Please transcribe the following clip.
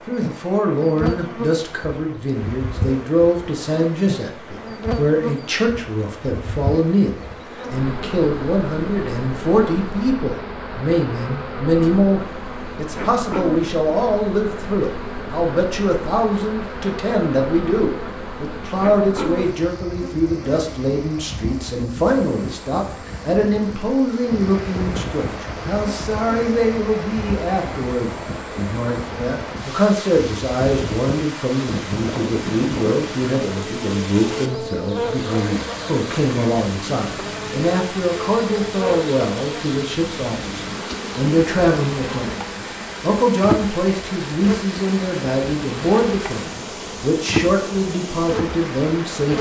Through the forlorn, dust-covered vineyards they drove to San Giuseppe, where a church roof had fallen in and killed 140 people, maiming many more. "It's possible we shall all live through it. I'll bet you 1,000 to 10 that we do." It plowed its way jerkily through the dust-laden streets and finally stopped at an imposing-looking structure. "How sorry they will be afterward," remarked Beth. The concierge's eyes wandered from the menu to the 3 girls who had entered and moved themselves behind them, or came alongside, and after a cordial farewell to the ship's officers and their traveling acquaintances, Uncle John placed his nieces and their baggage aboard the train, which shortly deposited them safely